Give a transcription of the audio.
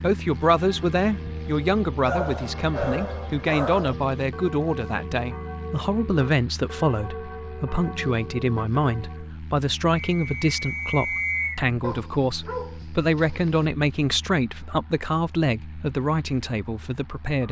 Both your brothers were there, your younger brother with his company, who gained honour by their good order that day. The horrible events that followed were punctuated in my mind by the striking of a distant clock, tangled of course, but they reckoned on it making straight up the carved leg of the writing table for the prepared